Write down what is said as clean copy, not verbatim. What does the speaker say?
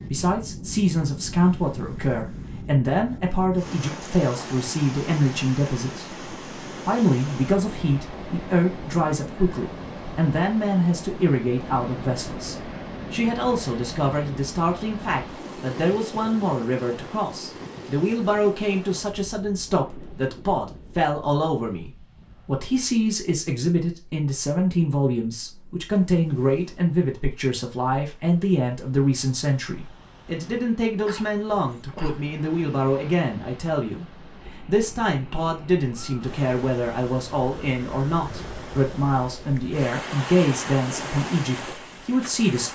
Besides, seasons of scant water occur, and then a part of Egypt fails to receive the enriching deposits. Finally, because of heat, the earth dries up quickly, and then man has to irrigate out of vessels. She had also discovered the startling fact that there was one more river to cross. The wheelbarrow came to such a sudden stop that Pod fell all over me. What he sees is exhibited in the 17 volumes, which contain great and vivid pictures of life at the end of the recent century. It didn't take those men long to put me in the wheelbarrow again, I tell you. This time Pod didn't seem to care whether I was all in or not. But miles in the air and gaze thence upon Egypt, he would see the